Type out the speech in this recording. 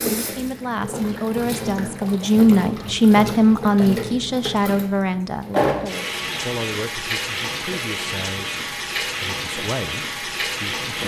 When he came at last in the odorous dusk of the June night, she met him on the acacia-shadowed veranda. Follow the repetitions of previous sounds, and in this way, she